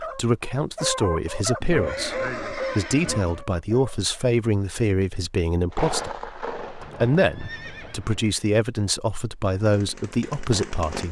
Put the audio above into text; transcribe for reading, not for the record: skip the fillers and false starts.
to recount the story of his appearance, as detailed by the authors favouring the theory of his being an imposter, and then to produce the evidence offered by those of the opposite party